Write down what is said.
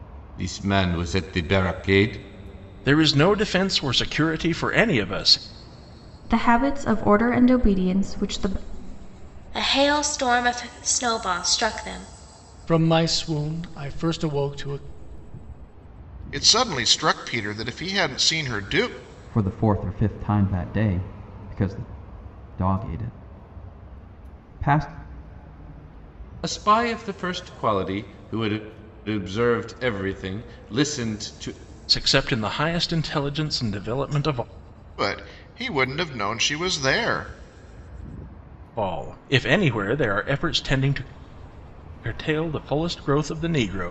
This man was at the barricade? There is no defense or security for any of us. The habits of order and obedience which A hailstorm of snowballs struck them. From my swoon, I first awoke to a... It suddenly struck Peter that if he hadn't seen her do... For the 4th or 5th time that day, because the dog ate it. Past... A spy of the first quality, who had observed everything, listened to... Except in the highest intelligence and development of all. But he wouldn't have known she was there. All. If anywhere, there are efforts tending to curtail the fullest growth of the Negro.